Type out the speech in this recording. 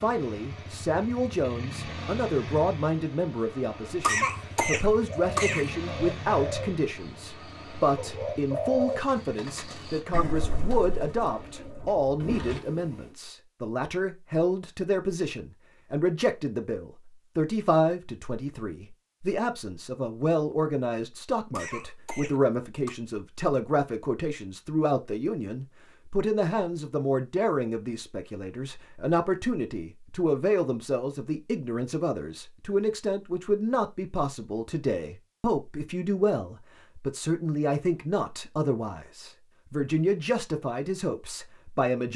Finally, Samuel Jones, another broad-minded member of the opposition, proposed ratification without conditions, but in full confidence that Congress would adopt all needed amendments. The latter held to their position and rejected the bill, 35-23. The absence of a well-organized stock market, with the ramifications of telegraphic quotations throughout the Union, put in the hands of the more daring of these speculators an opportunity to avail themselves of the ignorance of others to an extent which would not be possible today. Hope if you do well, but certainly I think not otherwise. Virginia justified his hopes by a majority